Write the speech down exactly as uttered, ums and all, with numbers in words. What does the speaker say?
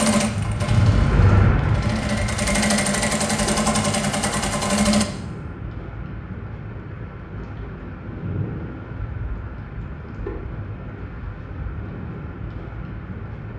(no speech)